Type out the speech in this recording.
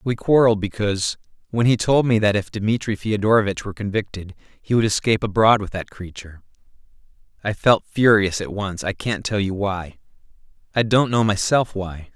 We quarreled because, when he told me that if Dmitri Fyodorovich were convicted, he would escape abroad with that creature. I felt furious at once. I can't tell you why. I don't know myself why.